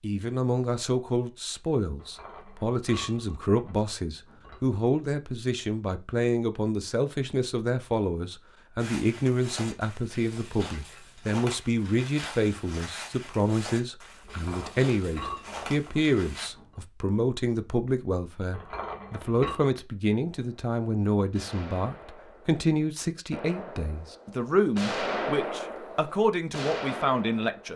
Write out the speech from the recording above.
even among our so-called spoils, politicians and corrupt bosses who hold their position by playing upon the selfishness of their followers and the ignorance and apathy of the public, there must be rigid faithfulness to promises and, at any rate, the appearance of promoting the public welfare. The flood from its beginning to the time when Noah disembarked continued 68 days. The room, which, according to what we found in lecture